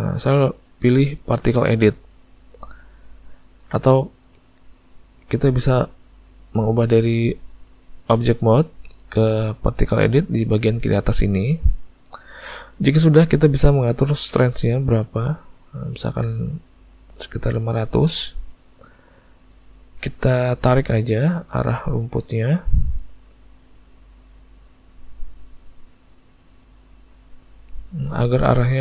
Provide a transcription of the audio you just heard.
Saya pilih particle edit, atau kita bisa mengubah dari object mode ke particle edit di bagian kiri atas ini. Jika sudah, kita bisa mengatur strength-nya berapa, misalkan sekitar 500. Kita tarik aja arah rumputnya. Agar arahnya